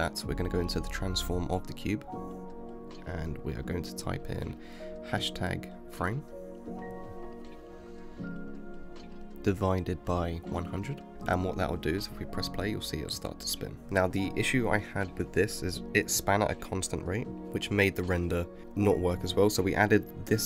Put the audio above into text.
that, we're going to go into the transform of the cube, and we are going to type in #frame divided by 100, and what that will do is if we press play, you'll see it'll start to spin. Now the issue I had with this is it span at a constant rate, which made the render not work as well, so we added this